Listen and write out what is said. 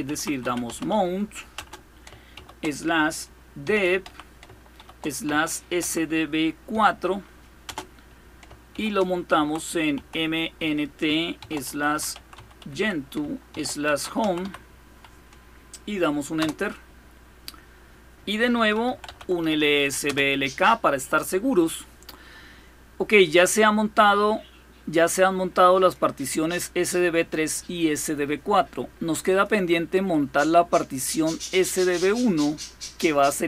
es decir, damos mount /dev /sdb4 y lo montamos en mnt/gentoo/home y damos un enter. Y de nuevo un lsblk para estar seguros. Ok, ya se han montado las particiones SDB3 y SDB4. Nos queda pendiente montar la partición SDB1, que va a ser